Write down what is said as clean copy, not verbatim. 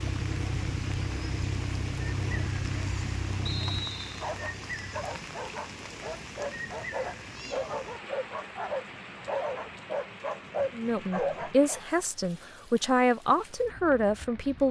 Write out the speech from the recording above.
Milton is Heston, which I have often heard of from people